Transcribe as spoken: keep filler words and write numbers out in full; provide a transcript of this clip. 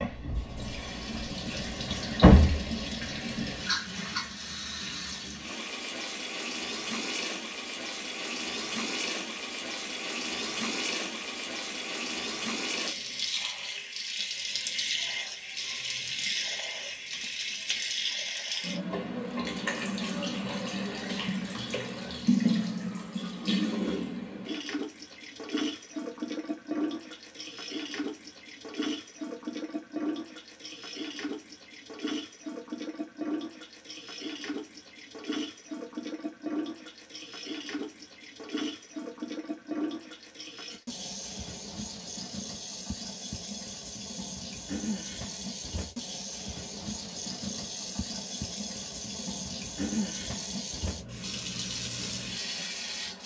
(no speech)